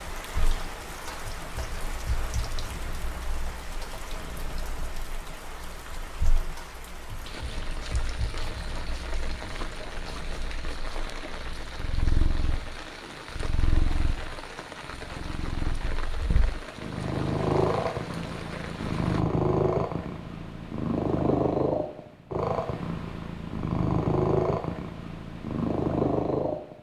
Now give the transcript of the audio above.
(no speech)